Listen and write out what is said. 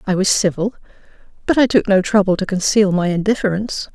I was civil, but I took no trouble to conceal my indifference.